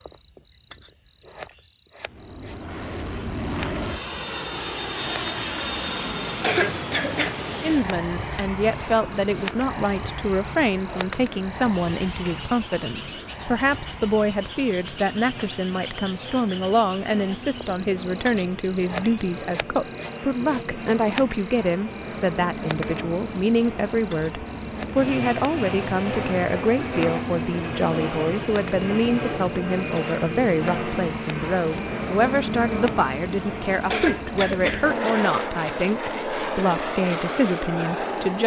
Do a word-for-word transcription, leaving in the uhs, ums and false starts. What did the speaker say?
And yet felt that it was not right to refrain from taking someone into his confidence. Perhaps the boy had feared that Nackerson might come storming along and insist on his returning to his duties as cook. "Good luck, and I hope you get him," said that individual, meaning every word, for he had already come to care a great deal for these jolly boys who had been the means of helping him over a very rough place in the road. "Whoever started the fire didn't care a hoot whether it hurt or not, I think." Bluff gave as his opinion to